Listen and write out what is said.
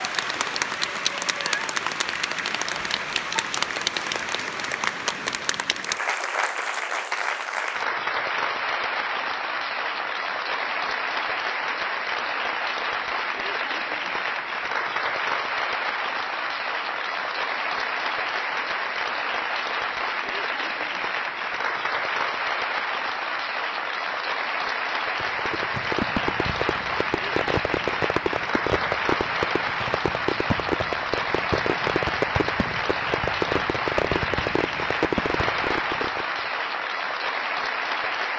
(no speech)